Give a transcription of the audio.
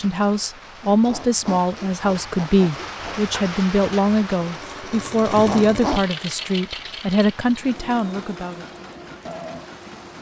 house, almost as small as house could be, which had been built long ago, before all the other part of the street, and had a country town rook about it.